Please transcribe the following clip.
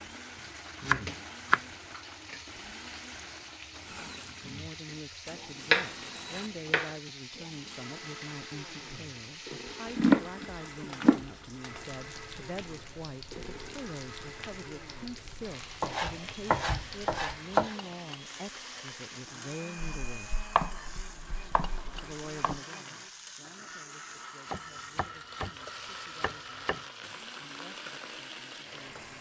More than he expected, yes. One day, as I was returning from it with my empty pail, a tidy, black-eyed woman came up to me and said the bed was white, but the pillows were covered with pink silk that encased in strips of linen lawn exquisite with rare needlework. So the lawyer went away. Grandma told us that Jacob had rid of his tenants $50 a year, and the rest of his pension could go to